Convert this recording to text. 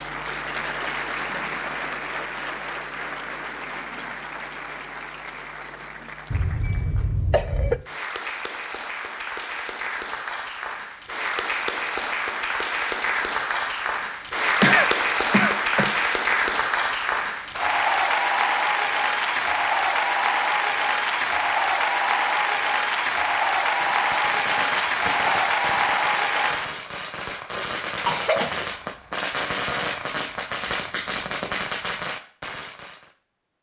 (no speech)